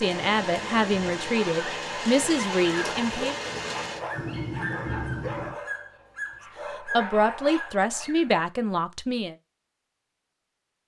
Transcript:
and Abbott having retreated, Mrs. Reed abruptly thrust me back and locked me in.